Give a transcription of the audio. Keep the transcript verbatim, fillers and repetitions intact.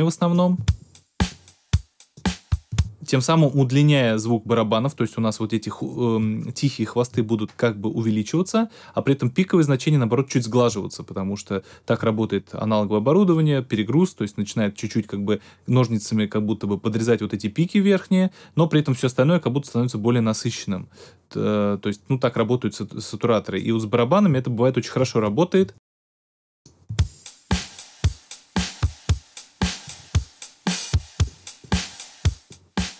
в основном. Тем самым удлиняя звук барабанов, то есть у нас вот эти э, тихие хвосты будут как бы увеличиваться, а при этом пиковые значения, наоборот, чуть сглаживаться, потому что так работает аналоговое оборудование, перегруз, то есть начинает чуть-чуть как бы ножницами как будто бы подрезать вот эти пики верхние, но при этом все остальное как будто становится более насыщенным. То есть, ну, так работают сатураторы. И вот с барабанами это бывает очень хорошо работает.